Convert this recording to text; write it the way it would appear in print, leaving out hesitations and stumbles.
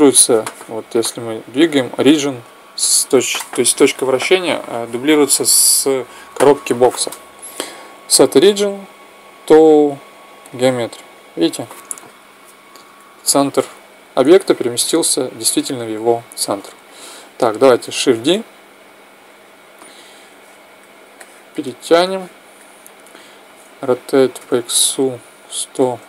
Вот если мы двигаем origin, то есть точка вращения дублируется с коробки бокса. Set origin to geometry. Видите? Центр объекта переместился действительно в его центр. Так, давайте Shift-D. Перетянем. Rotate по X 180